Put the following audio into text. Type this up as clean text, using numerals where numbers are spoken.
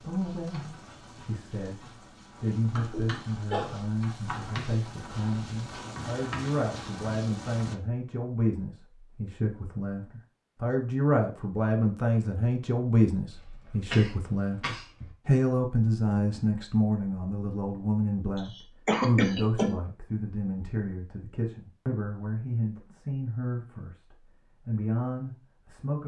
Oh, she said, digging her fist into her eyes until her face was crimson. Served you right for blabbing things that ain't your business. He shook with laughter. Served you right for blabbing things that ain't your business. He shook with laughter. Hale opened his eyes next morning on the little old woman in black, moving ghost-like through the dim interior to the kitchen, river where he had seen her first, and beyond, the smoke